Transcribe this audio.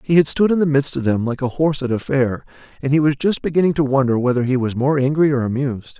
He had stood in the midst of them like a horse at a fair, and he was just beginning to wonder whether he was more angry or amused.